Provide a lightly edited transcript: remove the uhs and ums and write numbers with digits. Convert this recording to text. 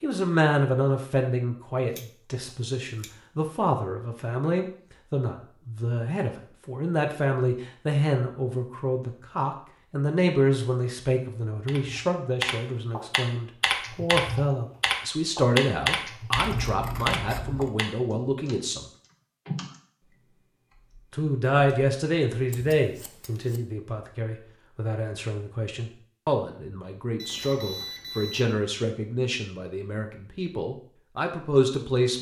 He was a man of an unoffending, quiet disposition, the father of a family, though not the head of it, for in that family the hen overcrowed the cock, and the neighbours, when they spake of the notary, shrugged their shoulders and exclaimed, "Poor fellow." As we started out, I dropped my hat from the window while looking at some. 2 died yesterday and 3 today, continued the apothecary, without answering the question. In my great struggle for a generous recognition by the American people, I propose to place